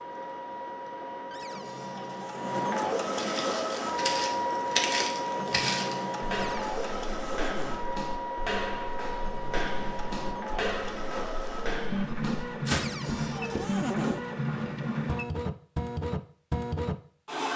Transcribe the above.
(no speech)